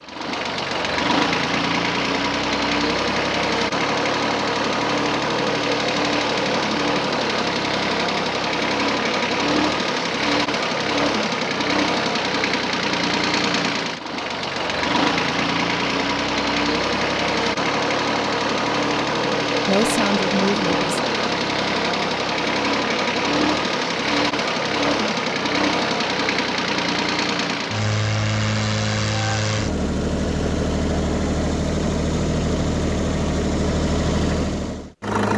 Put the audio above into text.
No sound of movements.